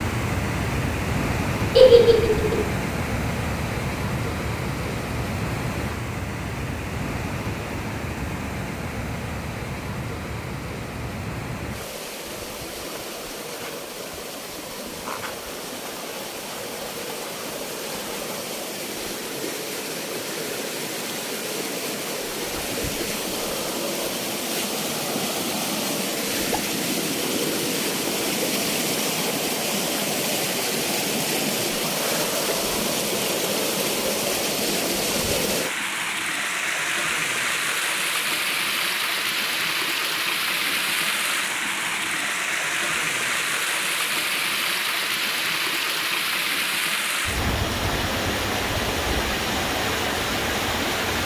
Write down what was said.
(no speech)